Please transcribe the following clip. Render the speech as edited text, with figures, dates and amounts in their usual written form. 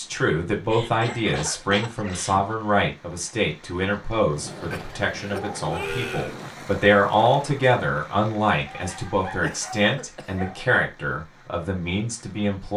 It's true that both ideas spring from the sovereign right of a state to interpose for the protection of its own people, but they are altogether unlike as to both their extent and the character of the means to be employed.